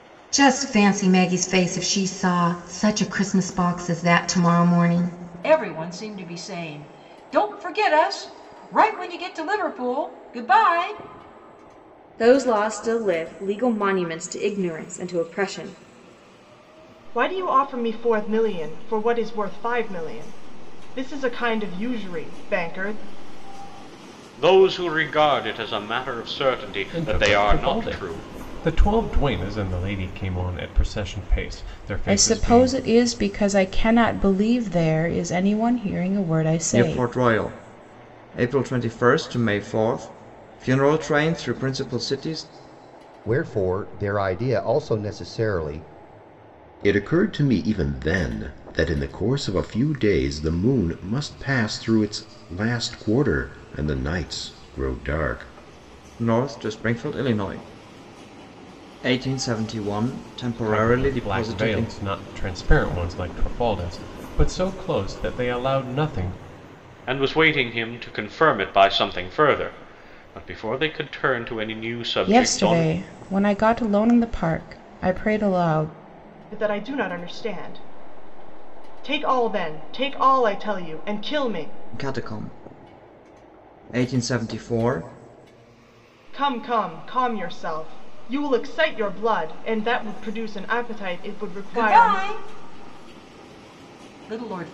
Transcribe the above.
Just fancy Maggie's face if she saw such a Christmas box as that tomorrow morning. Everyone seemed to be saying, "Don't forget us. Right when you get to Liverpool. Goodbye." Those laws still live, legal monuments to ignorance and to oppression. Why do you offer me 4 million for what is worth 5 million? This is a kind of usury, banker. Those who regard it as a matter of certainty that they are not true. The 12 duennas and the lady came on at procession pace. Their faces I suppose it is because I cannot believe there is anyone hearing a word I say. Near Port Royal, April 21st to May 4th. Funeral train through principal cities. Wherefore, their idea also necessarily. It occurred to me even then that in the course of a few days the moon must pass through its last quarter, and the nights grow dark. North to Springfield, Illinois. 1871, temporarily deposited black veils, not transparent ones like Trafalgar's, but so close that they allowed nothing, and was waiting him to confirm it by something further. But before they could turn to any new subject yesterday, when I got alone in the park, I prayed aloud. That I do not understand. Take all then, take all I tell you, and kill me. Catacomb. 1874. Come, calm yourself. You will excite your blood, and that would produce an appetite it would require. Goodbye! Little Lord